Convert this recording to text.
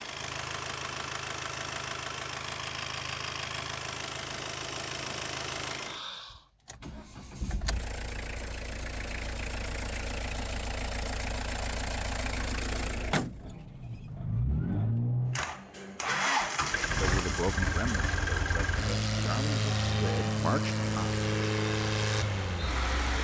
Broken remnants of the March